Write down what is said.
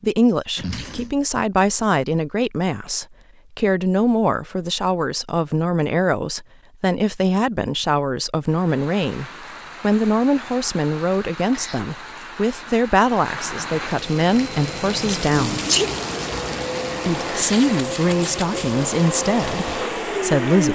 The English, keeping side by side in a great mass, cared no more for the showers of Norman arrows than if they had been showers of Norman rain. When the Norman horsemen rode against them, with their battle-axes they cut men and horses down. "He'd send you gray stockings instead," said Lizzie.